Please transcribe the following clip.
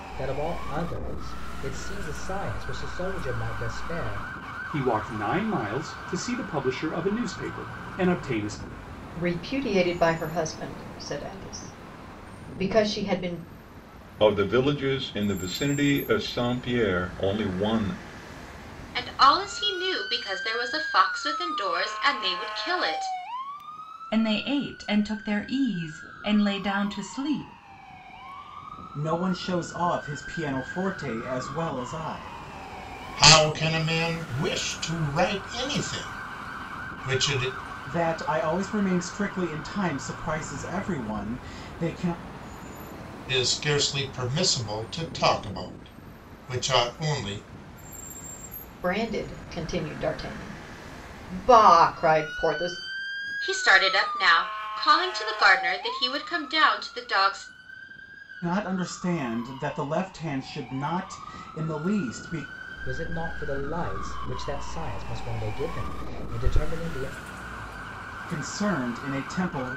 that of all others, it sees a science which the soldier might best spare. He walked 9 miles to see the publisher of a newspaper and obtain his leave. Repudiated by her husband, said Athos, because she had been... Of the villages in the vicinity of Saint-Pierre, only one. And all as he knew, because there was a fox within doors, and they would kill it. And they ate, and took their ease, and lay down to sleep. No one shows off his pianoforte as well as I. How can a man wish to write anything? That I always remain strictly in time surprises everyone. They can... It is scarcely permissible to talk about, which ought only... Branded, continued D'Artagnan. Bah, cried Porthos. He started up now, calling to the gardener that he would come down to the dogs. Not understand that the left hand should not in the least be... Was it not for the lights which that science must one day give him, in determining the... concerned in a temple